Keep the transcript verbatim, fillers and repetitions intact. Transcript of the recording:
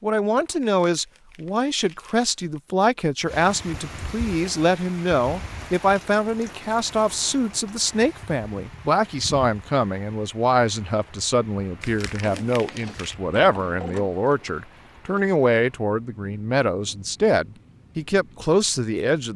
What I want to know is, why should Cresty the flycatcher ask me to please let him know if I found any cast-off suits of the snake family? Blackie saw him coming and was wise enough to suddenly appear to have no interest whatever in the old orchard, turning away toward the green meadows instead. He kept close to the edge of